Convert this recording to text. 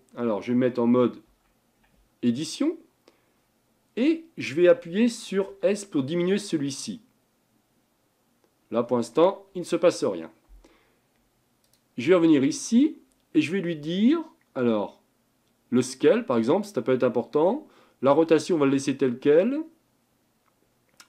Alors, je vais mettre en mode édition. Et je vais appuyer sur S pour diminuer celui-ci. Là, pour l'instant, il ne se passe rien. Je vais revenir ici et je vais lui dire, alors, le scale, par exemple, ça peut être important. La rotation, on va le laisser tel quel.